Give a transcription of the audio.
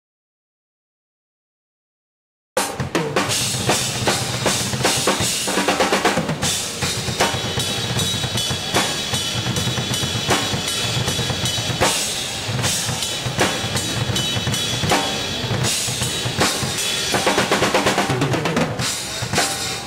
(no speech)